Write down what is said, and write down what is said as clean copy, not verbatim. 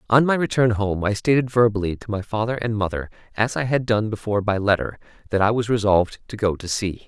On my return home, I stated verbally to my father and mother, as I had done before by letter, that I was resolved to go to sea.